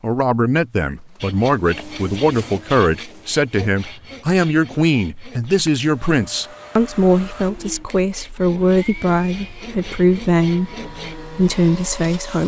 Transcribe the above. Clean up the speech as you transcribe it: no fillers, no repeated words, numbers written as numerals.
A robber met them, but Margaret, with wonderful courage, said to him, "I am your queen, and this is your prince." Once more he felt his quest for a worthy bride had proved vain, and turned his face home.